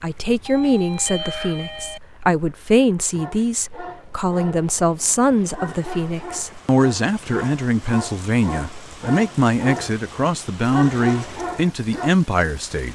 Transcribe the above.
"I take your meaning," said the Phoenix. "I would fain see these, calling themselves sons of the Phoenix." Hours after entering Pennsylvania, I make my exit across the boundary into the Empire State,